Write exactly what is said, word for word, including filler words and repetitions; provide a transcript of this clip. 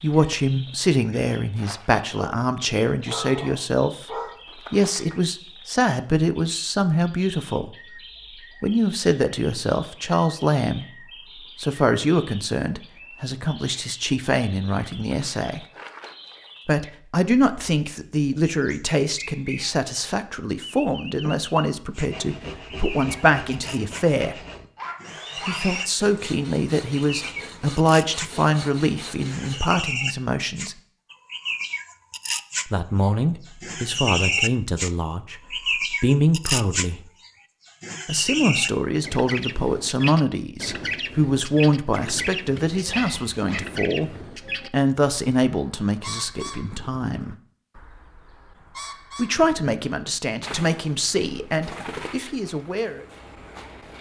You watch him sitting there in his bachelor armchair and you say to yourself, yes, it was sad, but it was somehow beautiful. When you have said that to yourself, Charles Lamb, so far as you are concerned, has accomplished his chief aim in writing the essay. But I do not think that the literary taste can be satisfactorily formed unless one is prepared to put one's back into the affair. He felt so keenly that he was obliged to find relief in imparting his emotions. That morning, his father came to the lodge, beaming proudly. A similar story is told of the poet Simonides, who was warned by a spectre that his house was going to fall, and thus enabled to make his escape in time. We try to make him understand, to make him see, and if he is aware of